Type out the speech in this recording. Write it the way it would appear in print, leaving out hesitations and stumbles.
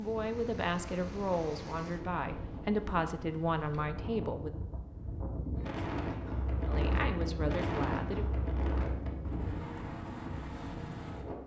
A boy with a basket of rolls wandered by and deposited one on my table. I was rather glad that it